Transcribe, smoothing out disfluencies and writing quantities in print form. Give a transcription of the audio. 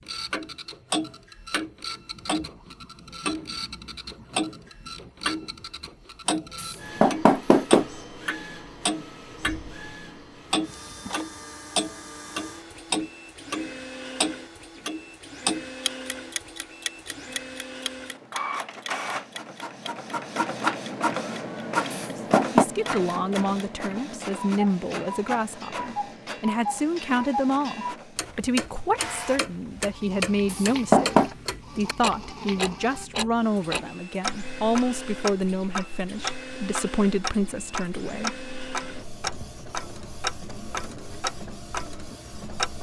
Along among the turnips as nimble as a grasshopper, and had soon counted them all. But to be quite certain that he had made no mistake, he thought he would just run over them again. Almost before the gnome had finished, the disappointed princess turned away.